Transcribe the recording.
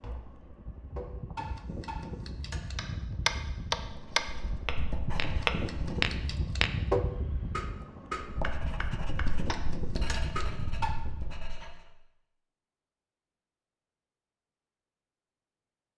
(no speech)